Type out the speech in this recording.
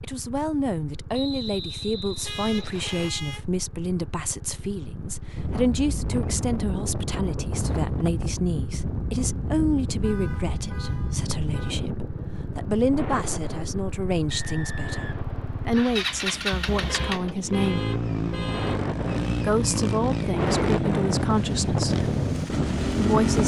It was well known that only Lady Theobald's fine appreciation of Miss Belinda Bassett's feelings had induced her to extend her hospitalities to that lady's niece. It is only to be regretted, said her ladyship, that Belinda Bassett has not arranged things better. And waits as for a voice calling his name. Ghosts of old things creep into his consciousness. Voices